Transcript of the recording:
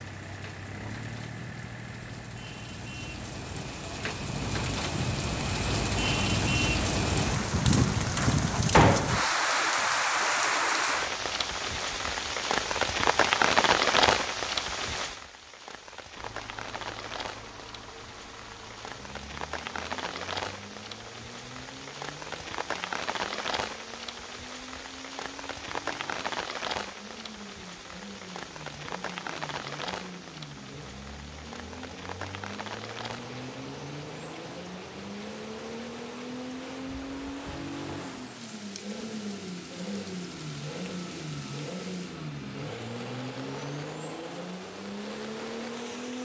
(no speech)